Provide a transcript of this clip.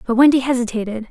But Wendy hesitated.